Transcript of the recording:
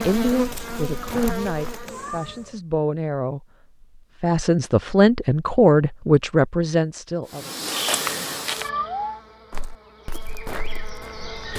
India, with a crude knife, fashions his bow and arrow, fastens the flint and cord, which represents still other.